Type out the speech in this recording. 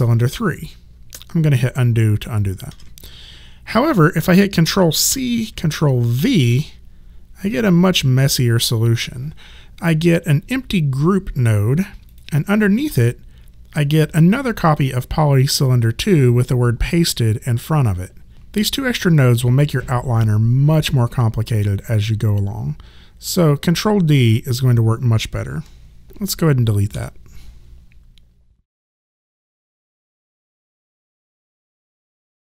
cylinder 3. I'm going to hit undo to undo that. However, if I hit Control C, Control V, I get a much messier solution. I get an empty group node, and underneath it, I get another copy of polycylinder 2 with the word pasted in front of it. These 2 extra nodes will make your outliner much more complicated as you go along. So Control D is going to work much better. Let's go ahead and delete that.